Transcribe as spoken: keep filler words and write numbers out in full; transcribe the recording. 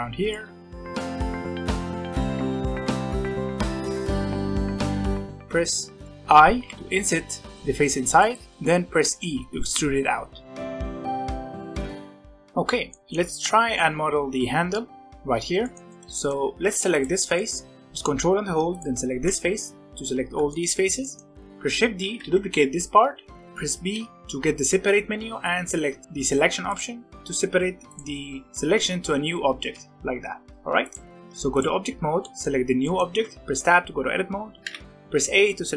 around here. Press I to insert the face inside, then press E to extrude it out. Okay, let's try and model the handle right here. So let's select this face, press Control and hold, then select this face to select all these faces. Press Shift D to duplicate this part, press B to get the separate menu and select the selection option to separate the selection to a new object, like that. Alright, so go to object mode, select the new object, press tab to go to edit mode, press A to select